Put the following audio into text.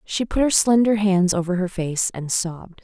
She put her slender hands over her face and sobbed.